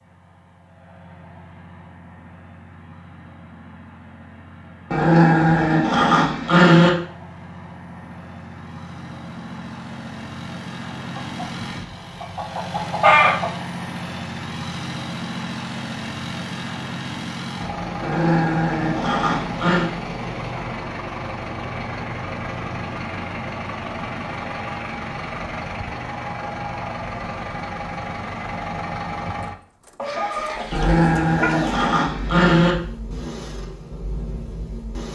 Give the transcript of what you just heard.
(no speech)